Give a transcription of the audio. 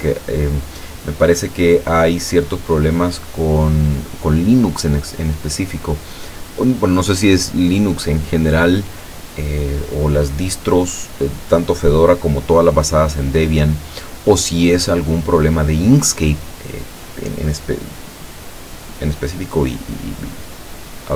Me parece que hay ciertos problemas con Linux en específico. Bueno, no sé si es Linux en general o las distros, tanto Fedora como todas las basadas en Debian, o si es algún problema de Inkscape en específico y